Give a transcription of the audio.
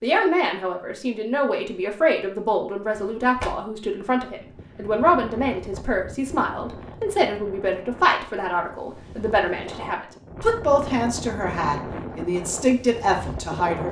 The young man, however, seemed in no way to be afraid of the bold and resolute outlaw who stood in front of him, and when Robin demanded his purse, he smiled, and said it would be better to fight for that article, and the better man should have it. Put both hands to her hat in the instinctive effort to hide her